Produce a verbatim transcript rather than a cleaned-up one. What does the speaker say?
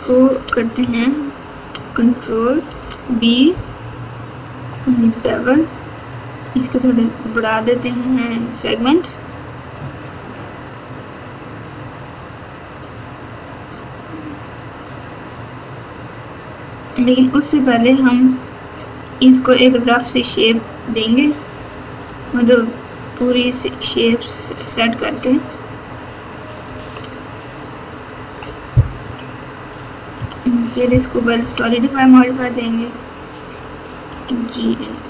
तो करते हैं कंट्रोल बी टेबल, इसको थोड़े बढ़ा देते हैं सेगमेंट्स। लेकिन उससे पहले हम इसको एक रफ सी शेप देंगे, मतलब पूरी शेप सेट करके। फिर इसको पहले सॉलिडिफाई मॉडिफाई देंगे जी।